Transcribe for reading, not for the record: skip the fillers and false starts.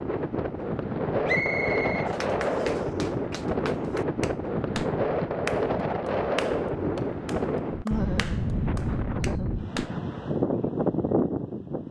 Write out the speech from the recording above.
(no speech)